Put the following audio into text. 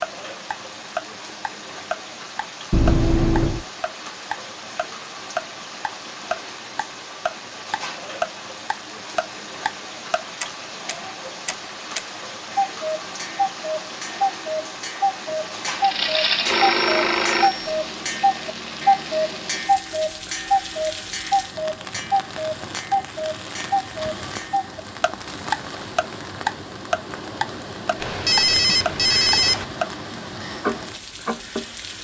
(no speech)